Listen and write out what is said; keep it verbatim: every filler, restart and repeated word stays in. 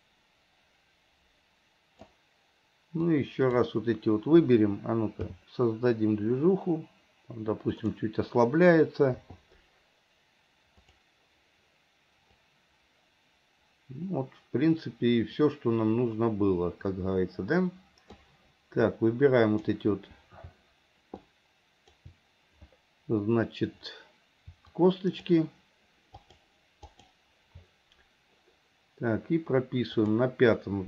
Ну и еще раз вот эти вот выберем. А ну-ка, создадим движуху. Допустим, чуть ослабляется. Вот, в принципе, и все, что нам нужно было, как говорится, да? Так, выбираем вот эти вот, значит, косточки. Так, и прописываем на пятом